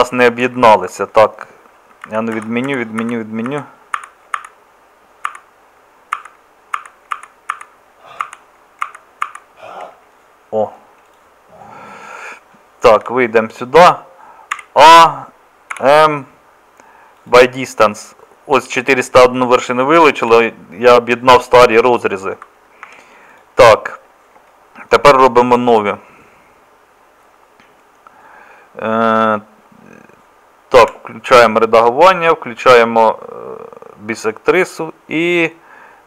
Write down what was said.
нас не об'єдналися. Так, я не відміню. О. Так, вийдемо сюди. AM by distance. Ось 401 вершину вилучили, я об'єднав старі розрізи. Так, тепер робимо нові. Так, включаємо редагування, включаємо бісектрису і